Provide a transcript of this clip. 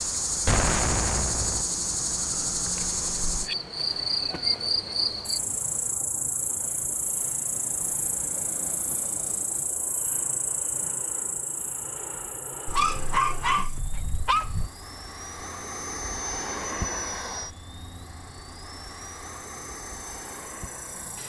(no speech)